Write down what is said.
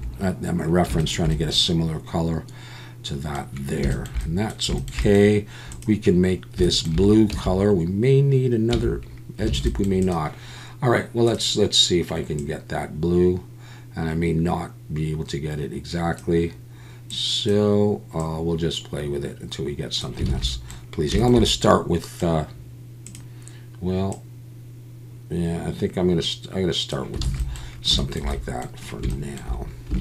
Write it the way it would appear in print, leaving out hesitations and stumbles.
at my reference, trying to get a similar color to that there, and that's okay. We can make this blue color. We may need another edge tip, we may not. All right, well, let's see if I can get that blue, and I may not be able to get it exactly, so we'll just play with it until we get something that's pleasing. I'm going to start with well, yeah, I think I'm going to start with something like that for now.